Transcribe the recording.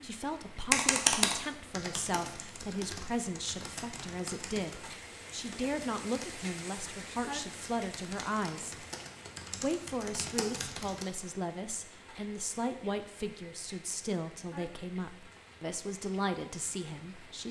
She felt a positive contempt for herself that his presence should affect her as it did. She dared not look at him lest her heart should flutter to her eyes. "Wait for us, Ruth," called Mrs. Levis, and the slight white figure stood still till they came up. Levis was delighted to see him. She